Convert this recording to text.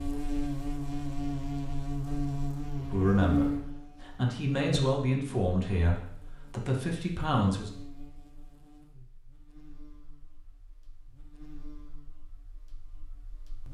Remember, and he may as well be informed here, that the £50 was